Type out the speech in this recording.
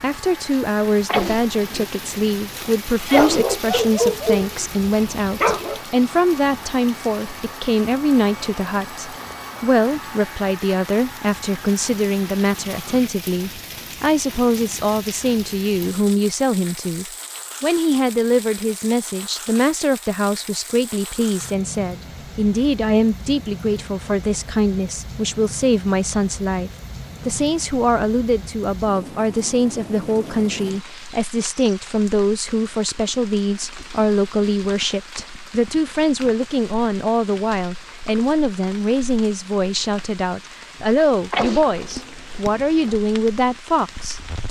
After 2 hours, the badger took its leave with profuse expressions of thanks and went out. And from that time forth, it came every night to the hut. "Well," replied the other, after considering the matter attentively, "I suppose it's all the same to you whom you sell him to." When he had delivered his message, the master of the house was greatly pleased and said, "Indeed, I am deeply grateful for this kindness, which will save my son's life. The saints who are alluded to above are the saints of the whole country, as distinct from those who for special deeds are locally worshipped." The two friends were looking on all the while, and one of them, raising his voice, shouted out, "Hello, you boys! What are you doing with that fox?"